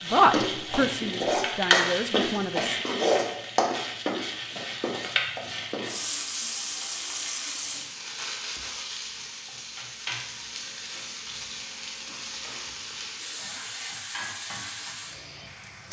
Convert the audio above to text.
But, pursues Dionys with one of his